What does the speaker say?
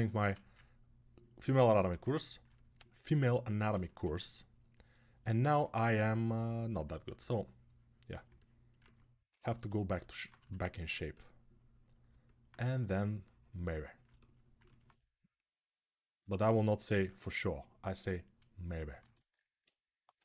my female anatomy course, and now I am not that good. So yeah, have to go back in shape, and then maybe. But I will not say for sure. I say maybe.